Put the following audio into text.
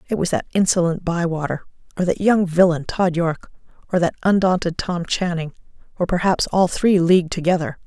It was that insolent Bywater, or that young villain Todd York, or that undaunted Tom Channing, or perhaps all three leagued together.